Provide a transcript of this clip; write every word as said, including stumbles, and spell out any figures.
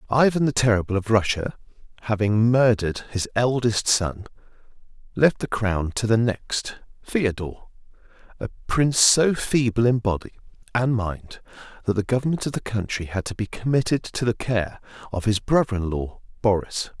Ivan the Terrible of Russia, having murdered his eldest son, left the crown to the next, Fyodor, a prince so feeble in body and mind that the government of the country had to be committed to the care of his brother-in-law, Boris.